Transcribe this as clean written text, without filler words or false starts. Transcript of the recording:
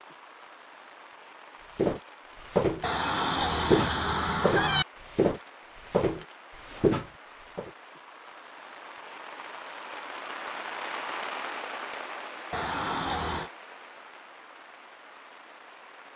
(no speech)